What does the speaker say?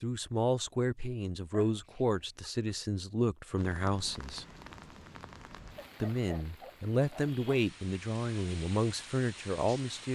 Through small square panes of rose quartz, the citizens looked from their houses. The men, and left them to wait in the drawing room amongst furniture all mysterious.